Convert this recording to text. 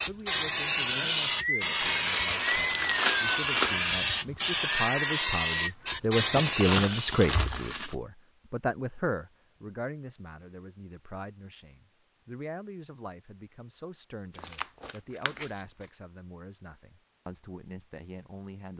Could we have looked into the almost good at the end of life? We should have seen that, mixed with the pride of his poverty, there was some feeling of disgrace to it for, but that with her, regarding this matter, there was neither pride nor shame. The realities of life had become so stern to her that the outward aspects of them were as nothing. To witness that he had only had